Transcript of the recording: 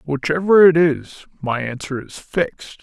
Whichever it is, my answer is fixed.